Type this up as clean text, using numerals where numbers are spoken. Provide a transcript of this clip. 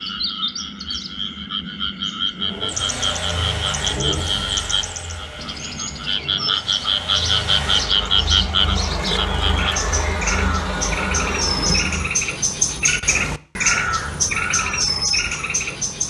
(no speech)